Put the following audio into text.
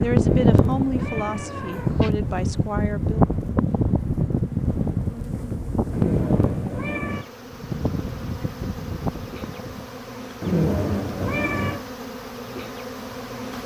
There is a bit of homely philosophy quoted by Squire Bill.